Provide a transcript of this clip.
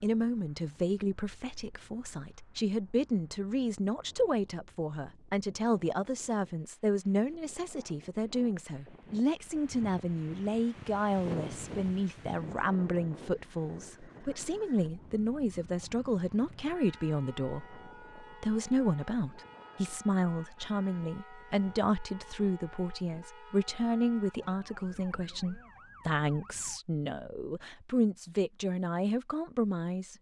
In a moment of vaguely prophetic foresight, she had bidden Therese not to wait up for her, and to tell the other servants there was no necessity for their doing so. Lexington Avenue lay guileless beneath their rambling footfalls, but seemingly the noise of their struggle had not carried beyond the door. There was no one about. He smiled charmingly and darted through the portieres, returning with the articles in question. "Thanks, no. Prince Victor and I have compromised.